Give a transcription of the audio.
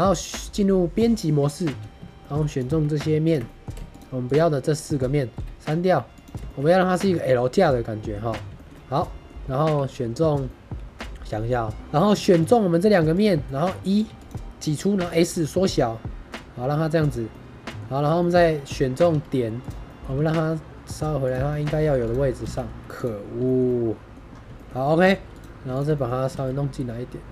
然后进入编辑模式，然后选中这些面，我们不要的这4个面删掉，我们要让它是一个 L 架的感觉哈。好，然后选中，想一下哦，然后选中我们这2个面，然后E挤出，然后 S 缩小，好让它这样子，好，然后我们再选中点，我们让它稍微回来它应该要有的位置上，可恶，好 OK， 然后再把它稍微弄进来一点。